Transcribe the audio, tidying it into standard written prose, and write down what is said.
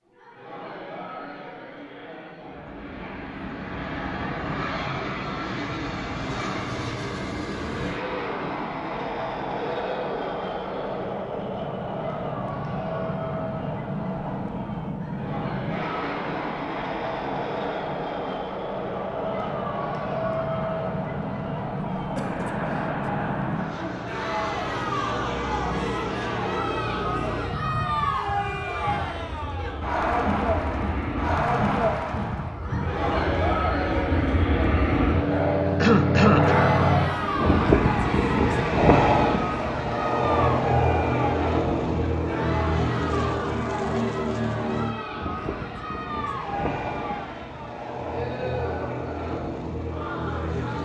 (no speech)